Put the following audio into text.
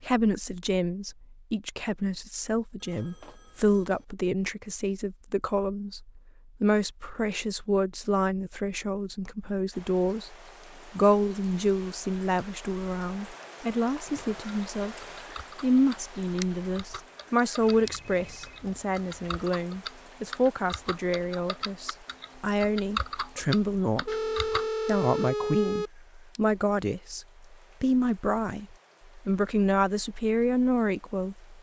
cabinets of gems, each cabinet itself a gem, filled up with the intricacies of the columns. The most precious woods line the thresholds and compose the doors. Gold and jewels seem lavished all around. At last he said to himself, "There must be an end of this." My soul would express, in sadness and in gloom, his forecast of the dreary Orcus. Ione, tremble not. Thou art my queen, my goddess. Be my bride, and brooking neither superior nor equal.